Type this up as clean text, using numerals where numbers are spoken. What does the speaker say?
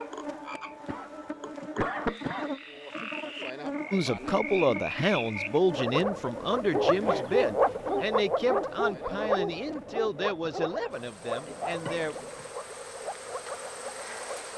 There's a couple of the hounds bulging in from under Jim's bed, and they kept on piling in till there was 11 of them, and there